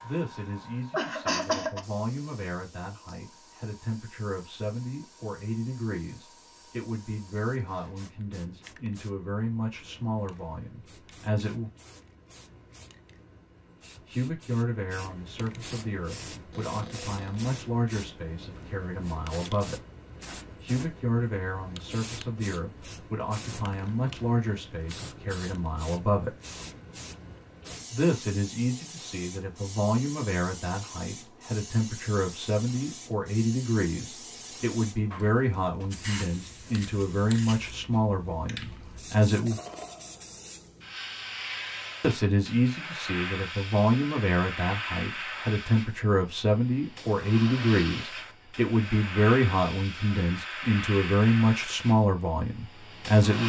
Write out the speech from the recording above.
This, it is easy to see that if a volume of air at that height had a temperature of 70 or 80 degrees, it would be very hot when condensed into a very much smaller volume, as it cubic yard of air on the surface of the Earth would occupy a much larger space if carried a mile above it. Cubic yard of air on the surface of the Earth would occupy a much larger space if carried a mile above it. This, it is easy to see that if a volume of air at that height had a temperature of 70 or 80 degrees, it would be very hot when condensed into a very much smaller volume, as it would. This, it is easy to see that if a volume of air at that height had a temperature of 70 or 80 degrees, it would be very hot when condensed into a very much smaller volume, as it would.